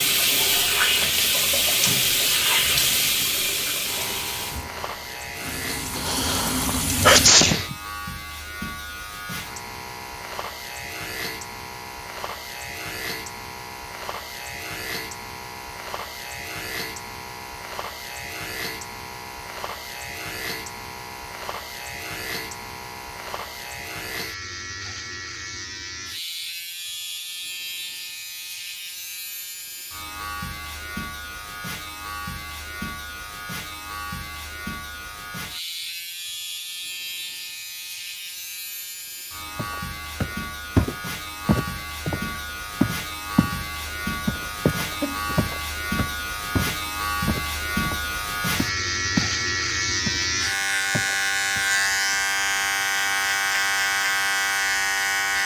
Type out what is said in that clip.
(no speech)